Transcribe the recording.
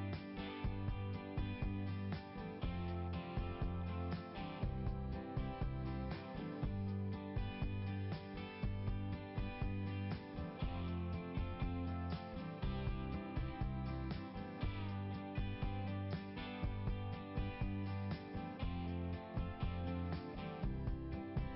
(no speech)